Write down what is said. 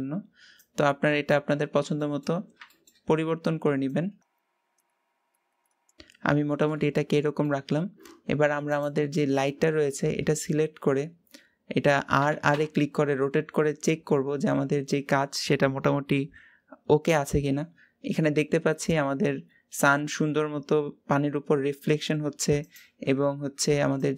তো আপনারা এটা আপনাদের পছন্দ মতো পরিবর্তন করে নেবেন। আমি মোটামুটি এটাকে এরকম রাখলাম। এবার আমরা আমাদের যে লাইটটা রয়েছে এটা সিলেক্ট করে এটা আর এ ক্লিক করে রোটেট করে চেক করব যে আমাদের যে কাজ সেটা মোটামুটি ওকে আছে কিনা। এখানে দেখতে পাচ্ছি আমাদের সান সুন্দর মতো পানির উপর রিফ্লেকশন হচ্ছে এবং হচ্ছে আমাদের